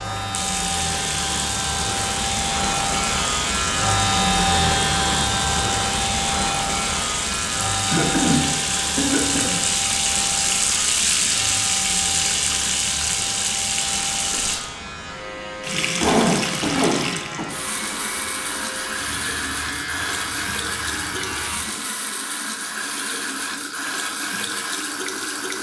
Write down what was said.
(no speech)